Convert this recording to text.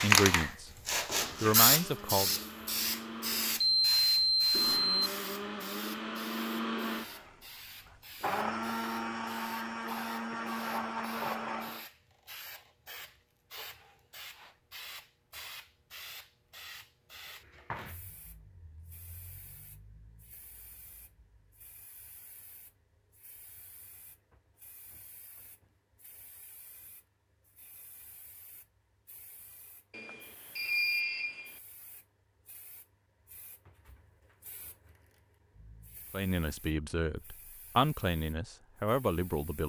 Ingredients: the remains of cold cleanliness be observed. Uncleanliness, however liberal the building,